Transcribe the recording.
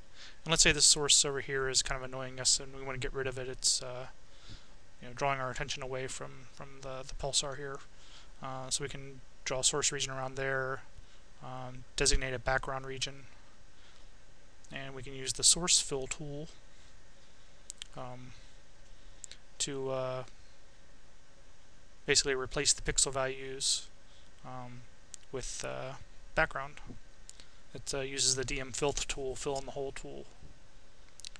And let's say the source over here is kind of annoying us and we want to get rid of it. It's drawing our attention away from the pulsar here. So we can draw a source region around there, designate a background region, and we can use the source fill tool to basically replace the pixel values with background. It uses the DM fill tool, fill in the whole tool.